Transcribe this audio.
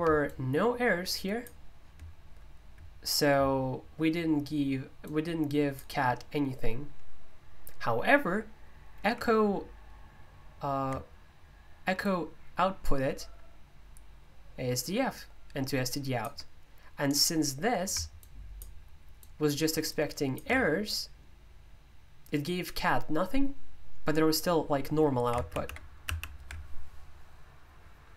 were no errors here, so we didn't give cat anything. However, echo outputted ASDF and to std out, and since this was just expecting errors, it gave cat nothing, but there was still like normal output.